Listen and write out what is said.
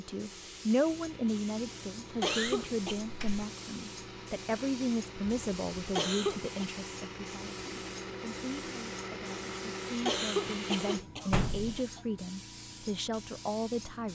2022, no one in the United States has dared to advance the maxim that everything is permissible with a view to the interests of society. The Free Trade Agreement was seen to have been invented in an age of freedom to shelter all the tyrants